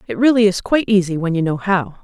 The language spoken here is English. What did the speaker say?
It really is quite easy when you know how.